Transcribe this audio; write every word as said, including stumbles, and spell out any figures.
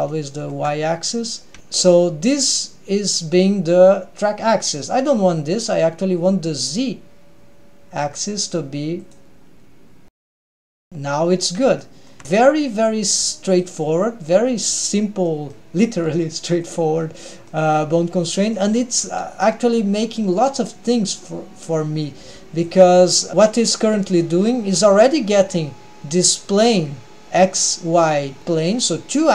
with the y-axis. So this is being the track axis. I don't want this. I actually want the z-axis to be. Now it's good. Very, very straightforward, very simple, literally straightforward uh, bone constraint, and it's uh, actually making lots of things for, for me, because what it's currently doing is already getting this plane, X Y plane, so two